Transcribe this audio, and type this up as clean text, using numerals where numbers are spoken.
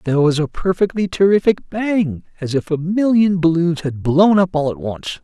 There was a perfectly terrific bang, as if 1,000,000 balloons had blown up all at once.